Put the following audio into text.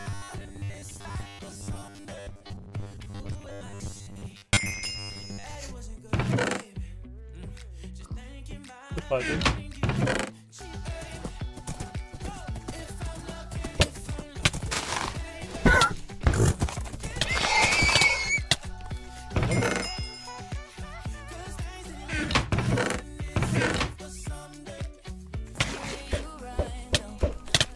(no speech)